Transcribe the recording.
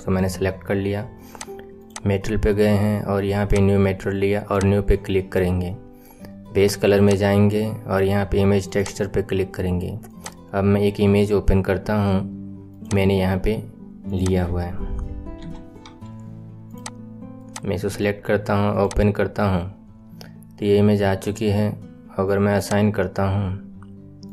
तो मैंने सेलेक्ट कर लिया। मटेरियल पे गए हैं और यहाँ पे न्यू मटेरियल लिया और न्यू पे क्लिक करेंगे। बेस कलर में जाएंगे और यहाँ पे इमेज टेक्सचर पे क्लिक करेंगे। अब मैं एक इमेज ओपन करता हूँ, मैंने यहाँ पे लिया हुआ है, मैं इसको सिलेक्ट करता हूँ, ओपन करता हूँ तो ये इमेज आ चुकी है। अगर मैं असाइन करता हूँ